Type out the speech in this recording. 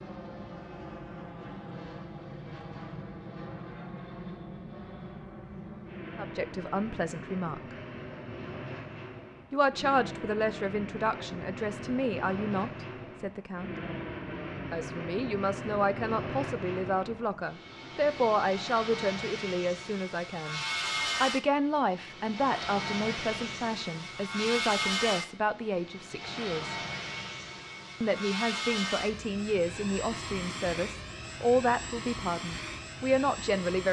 Subject of unpleasant remark. You are charged with a letter of introduction addressed to me, are you not? Said the Count. As for me, you must know I cannot possibly live out of Lucca. Therefore I shall return to Italy as soon as I can. I began life, and that after no pleasant fashion, as near as I can guess, about the age of 6 years. That he has been for 18 years in the Austrian service, all that will be pardoned. We are not generally very